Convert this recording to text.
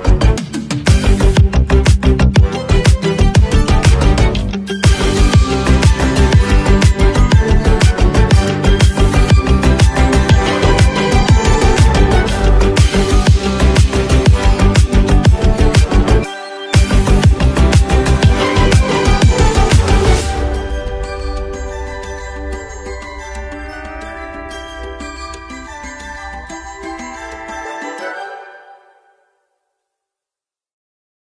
(no speech)